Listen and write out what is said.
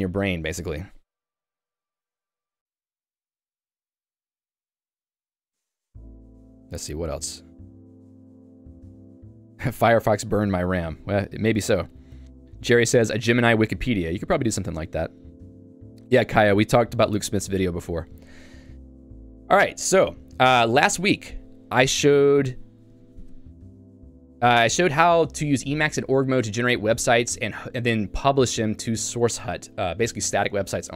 your brain, basically. Let's see, what else? Firefox burned my RAM. Well, maybe so. Jerry says, a Gemini Wikipedia. You could probably do something like that. Yeah, Kaya, we talked about Luke Smith's video before. All right, so last week I showed how to use Emacs and org mode to generate websites and then publish them to SourceHut, basically static websites